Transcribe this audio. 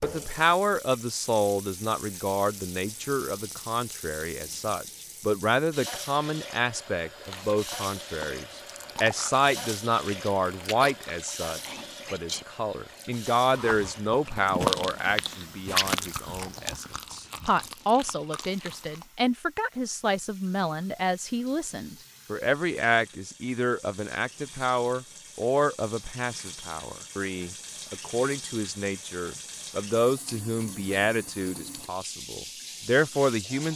But the power of the soul does not regard the nature of the contrary as such, but rather the common aspect of both contraries. As sight does not regard white as such, but as color. In God there is no power or action beyond his own essence. Pot also looked interested, and forgot his slice of melon as he listened. For every act is either of an active power or of a passive power, free, according to his nature, of those to whom beatitude is possible. Therefore the human